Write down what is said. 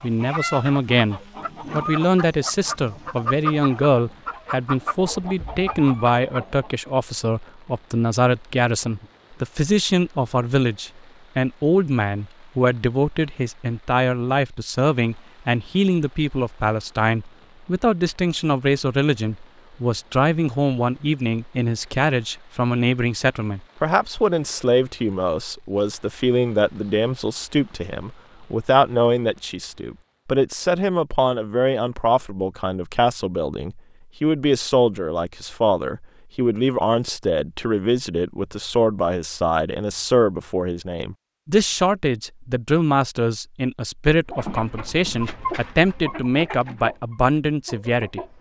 We never saw him again, but we learned that his sister, a very young girl, had been forcibly taken by a Turkish officer of the Nazareth garrison. The physician of our village, an old man who had devoted his entire life to serving and healing the people of Palestine without distinction of race or religion, was driving home one evening in his carriage from a neighboring settlement. Perhaps what enslaved you most was the feeling that the damsel stooped to him, without knowing that she stooped. But it set him upon a very unprofitable kind of castle building. He would be a soldier like his father. He would leave Arnstead to revisit it with the sword by his side and a Sir before his name. This shortage the drill masters, in a spirit of compensation, attempted to make up by abundant severity.